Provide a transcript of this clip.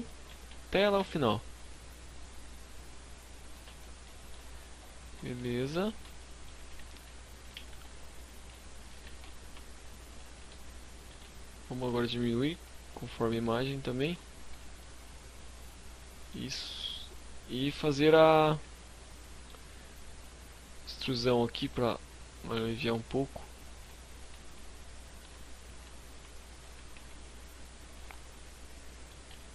até lá o final. Beleza. Vamos agora diminuir conforme a imagem também. Isso. E fazer a extrusão aqui para aliviar um pouco.